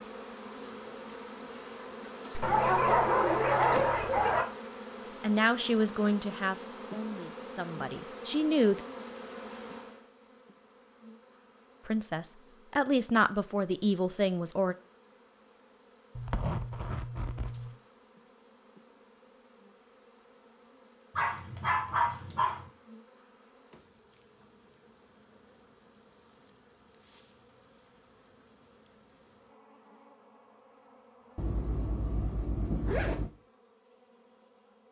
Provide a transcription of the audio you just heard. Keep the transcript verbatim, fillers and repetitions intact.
And now she was going to have only somebody. She knew princess, at least not before the evil thing was or